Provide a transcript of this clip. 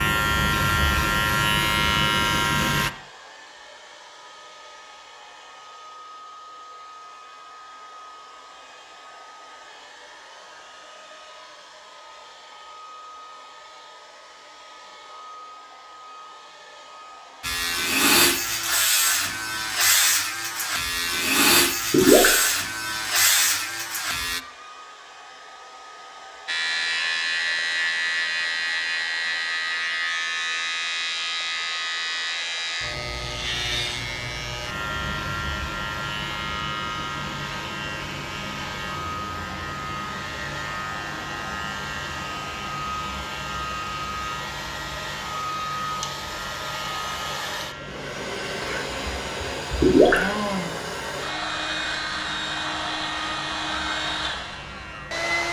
(no speech)